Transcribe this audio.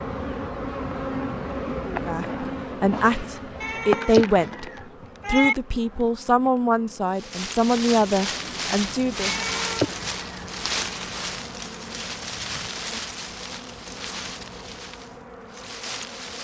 And at it they went, through the people, some on one side and some on the other, and do this.